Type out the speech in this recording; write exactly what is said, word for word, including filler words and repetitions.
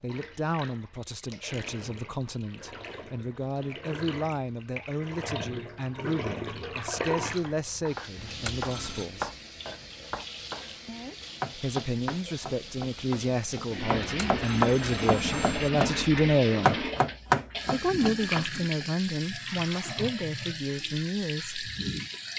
They looked down on the Protestant churches of the continent, and regarded every line of their own liturgy and rubric as scarcely less sacred than the Gospels. His opinions respecting ecclesiastical polity and modes of worship were latitudinarian. If one really wants to know London, one must live there for years and years.